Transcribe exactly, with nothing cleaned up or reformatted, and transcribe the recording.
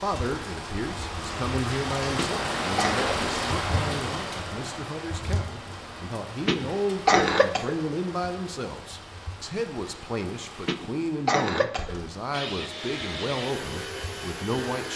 Father, it appears, has come in here by himself and Mister Hunter's cattle, and thought he and old Ted would bring them in by themselves. His head was plainish but clean and bony, and his eye was big and well open, with no white